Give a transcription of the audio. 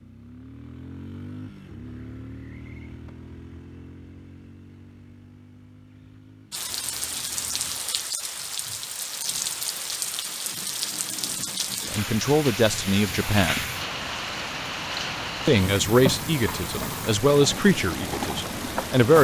And control the destiny of Japan. Thing as race egotism, as well as creature egotism, and a very